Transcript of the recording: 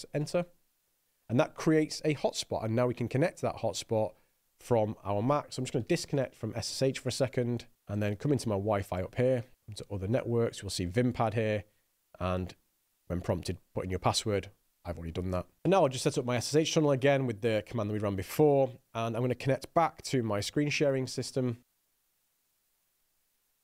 enter. And that creates a hotspot. And now we can connect to that hotspot from our Mac. So I'm just going to disconnect from SSH for a second and then come into my Wi-Fi up here, into other networks. You'll see Vimpad here. And when prompted, put in your password. I've already done that. And now I'll just set up my SSH tunnel again with the command that we ran before. And I'm going to connect back to my screen sharing system.